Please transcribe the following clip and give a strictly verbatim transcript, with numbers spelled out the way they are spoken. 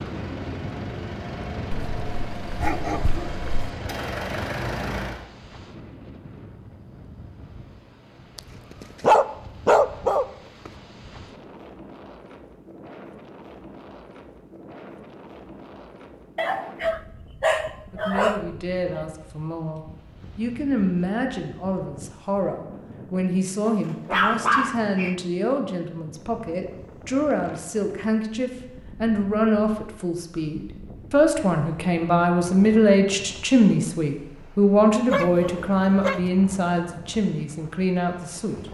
Maybe we dared ask for more. You can imagine Oliver's horror when he saw him thrust his hand into the old gentleman's pocket, draw out a silk handkerchief, and run off at full speed. First one who came by was a middle-aged chimney sweep who wanted a boy to climb up the insides of chimneys and clean out the soot.